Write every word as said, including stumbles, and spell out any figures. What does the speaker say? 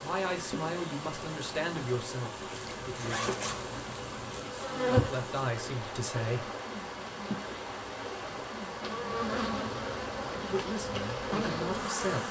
Why I smile you must understand of yourself, the half left eye seemed to say. He was listening, but could not have said.